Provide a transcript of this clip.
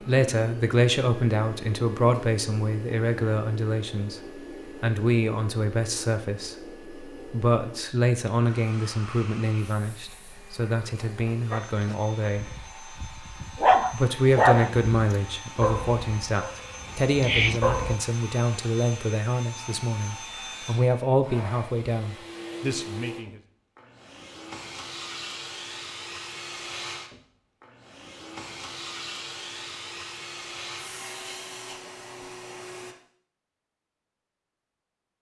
Later, the glacier opened out into a broad basin with irregular undulations, and we onto a better surface. But later on again this improvement nearly vanished, so that it had been hard going all day. But we have done a good mileage, over 14 stat. Teddy Evans and Atkinson were down to the length of their harness this morning, and we have all been halfway down. This making it.